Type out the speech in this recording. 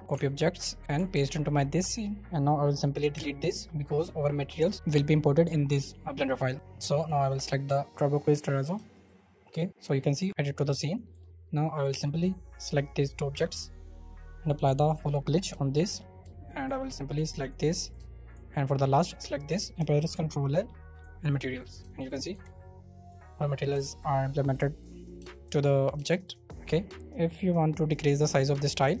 copy objects and paste into my this scene. And now I will simply delete this because our materials will be imported in this Blender file. So now I will select the Turbo-Quiz Terrazzo. Okay, so you can see add it to the scene. Now I will simply select these two objects and apply the hollow glitch on this, and I will simply select this, and for the last select this and press Ctrl L and materials, and you can see our materials are implemented to the object. Okay, if you want to decrease the size of this tile,